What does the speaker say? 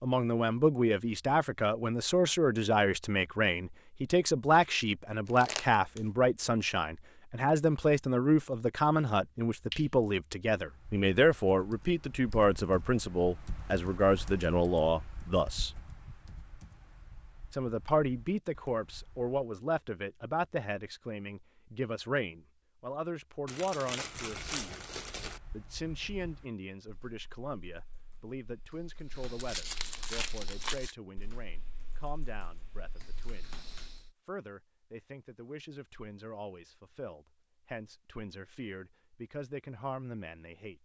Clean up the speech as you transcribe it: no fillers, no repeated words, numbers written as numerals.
Among the Wambugwe of East Africa, when the sorcerer desires to make rain, he takes a black sheep and a black calf in bright sunshine, and has them placed on the roof of the common hut in which the people live together. We may therefore repeat the two parts of our principle as regards to the general law thus. Some of the party beat the corpse, or what was left of it, about the head, exclaiming, "Give us rain," while others poured water on it through a sieve. The Tsimshian Indians of British Columbia believe that twins control the weather, therefore they pray to wind and rain, "Calm down, breath of the twins." Further, they think that the wishes of twins are always fulfilled. Hence, twins are feared, because they can harm the men they hate.